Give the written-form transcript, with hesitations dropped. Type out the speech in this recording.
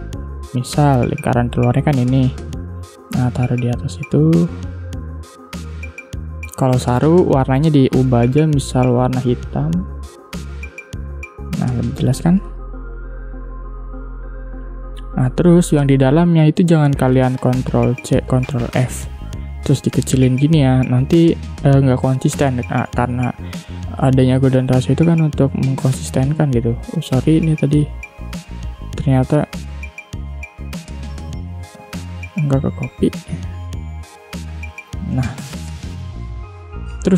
Misal lingkaran keluarnya kan ini. Nah, taruh di atas itu. Kalau saru warnanya diubah aja, misal warna hitam. Nah, lebih jelas kan? Nah, terus yang di dalamnya itu jangan kalian Ctrl C, Ctrl F, terus dikecilin gini ya, nanti nggak konsisten. Nah, karena adanya golden ratio itu kan untuk mengkonsistenkan gitu. Oh, sorry, ini tadi ternyata nggak ke copy. Nah, terus